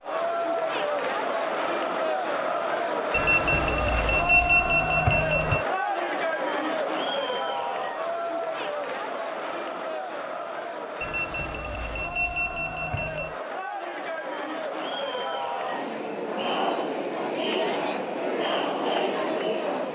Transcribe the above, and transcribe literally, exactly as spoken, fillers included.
(no speech)